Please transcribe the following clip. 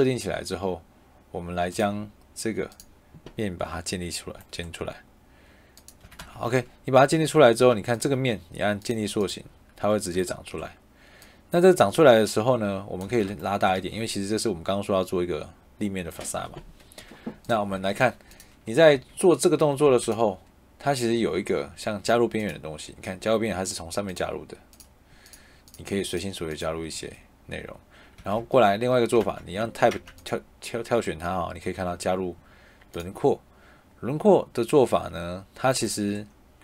设定起来之后，我们来将这个面把它建立出来。OK， 你把它建立出来之后，你看这个面，你按建立塑形，它会直接长出来。那这长出来的时候呢，我们可以拉大一点，因为其实这是我们刚刚说要做一个立面的 facade 嘛。那我们来看，你在做这个动作的时候，它其实有一个像加入边缘的东西。你看加入边缘它是从上面加入的，你可以随心所欲加入一些内容。然后过来另外一个做法，你让 Type 挑选它你可以看到加入轮廓。轮廓的做法呢，它其实